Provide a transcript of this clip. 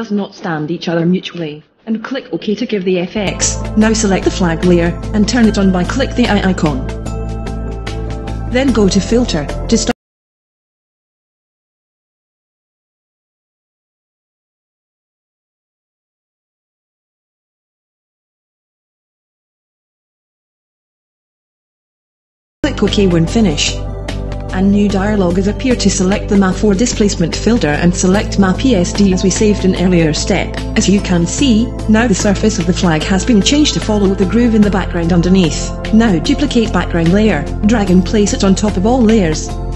does not stand each other mutually, and click OK to give the FX. Now select the flag layer, and turn it on by click the eye icon. Then go to Filter, to start. Click OK when finished. A new dialog is appear to select the map for displacement filter and select map PSD as we saved in earlier step. As you can see, now the surface of the flag has been changed to follow the groove in the background underneath. Now duplicate background layer, drag and place it on top of all layers.